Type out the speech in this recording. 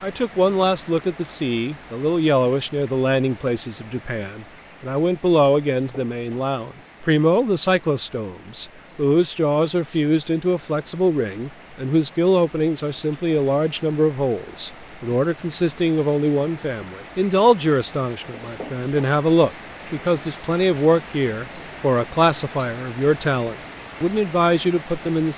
I took one last look at the sea, a little yellowish near the landing places of Japan, and I went below again to the main lounge. Primo, the cyclostomes, whose jaws are fused into a flexible ring, and whose gill openings are simply a large number of holes, an order consisting of only one family. Indulge your astonishment, my friend, and have a look, because there's plenty of work here for a classifier of your talent. Wouldn't advise you to put them in the